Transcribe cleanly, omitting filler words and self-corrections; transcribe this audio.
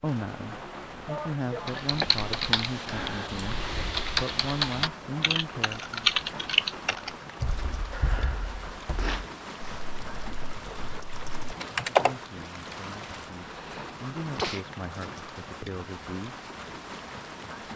O madam, as you have but one thought of him who accompanied me, but one last lingering care for your Adieu, my fair sweet, and do not chase my heart with such appeals as these.